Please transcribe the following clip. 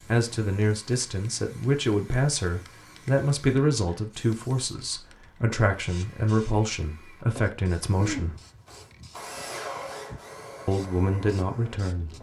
As to the nearest distance at which it would pass her, that must be the result of two forces, attraction and repulsion, affecting its motion. The old woman did not return.